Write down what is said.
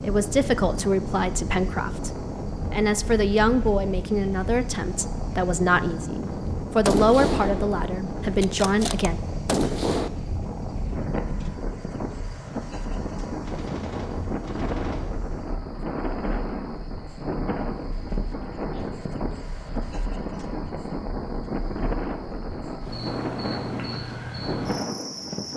It was difficult to reply to Pencroft. And as for the young boy making another attempt, that was not easy, for the lower part of the ladder had been drawn again.